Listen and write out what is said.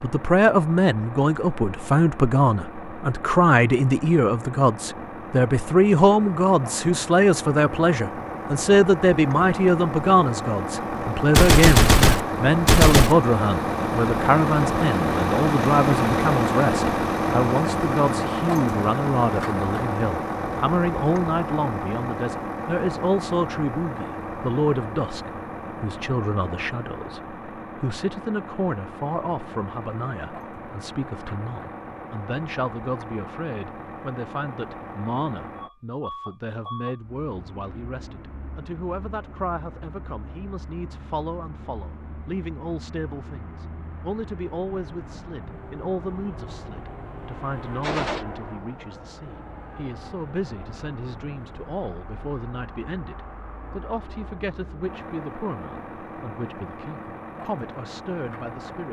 But the prayer of men going upward found Pegana, and cried in the ear of the gods, There be 3 home gods who slay us for their pleasure, and say that they be mightier than Pegana's gods, and play their games. Men tell Bodrahan, where the caravans end and all the drivers of the camels rest, how once the gods hewed Ranarada from the living hill, hammering all night long beyond the desert. There is also Tribugi, the lord of dusk, whose children are the shadows, who sitteth in a corner far off from Habaniah, and speaketh to none. And then shall the gods be afraid, when they find that Mana knoweth that they have made worlds while he rested. And to whoever that cry hath ever come, he must needs follow and follow, leaving all stable things, only to be always with Slid, in all the moods of Slid, to find no rest until he reaches the sea. He is so busy to send his dreams to all before the night be ended, that oft he forgetteth which be the poor man, and which be the king. Comet are stirred by the spirit